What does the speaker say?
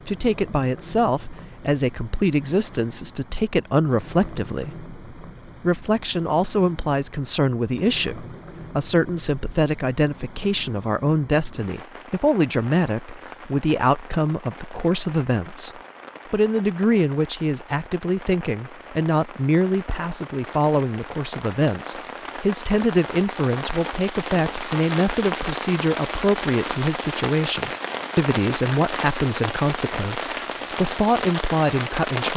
To take it by itself, as a complete existence, is to take it unreflectively. Reflection also implies concern with the issue, a certain sympathetic identification of our own destiny, if only dramatic, with the outcome of the course of events. But in the degree in which he is actively thinking, and not merely passively following the course of events, his tentative inference will take effect in a method of procedure appropriate to his situation, activities, and what happens in consequence. The thought implied in cut and